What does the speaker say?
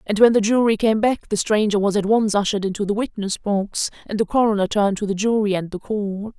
And when the jury came back, the stranger was at once ushered into the witness box, and the coroner turned to the jury and the court.